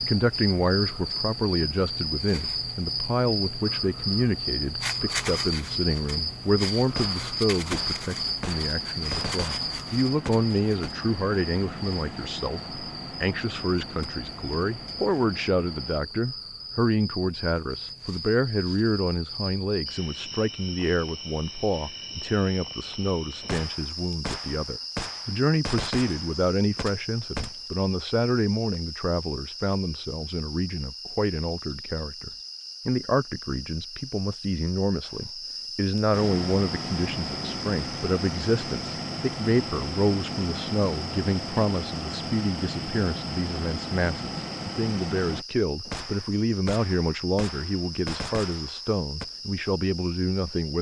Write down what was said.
Conducting wires were properly adjusted within, and the pile with which they communicated fixed up in the sitting room, where the warmth of the stove would protect from the action of the clock. Do you look on me as a true-hearted Englishman like yourself, anxious for his country's glory? Forward, shouted the doctor, hurrying towards Hatteras, for the bear had reared on his hind legs and was striking the air with one paw and tearing up the snow to stanch his wounds with the other. The journey proceeded without any fresh incident, but on the Saturday morning the travelers found themselves in a region of quite an altered character. In the Arctic regions, people must eat enormously. It is not only one of the conditions of strength, but of existence. Thick vapor rose from the snow, giving promise of the speedy disappearance of these immense masses. The thing the bear is killed, but if we leave him out here much longer, he will get as hard as a stone, and we shall be able to do nothing with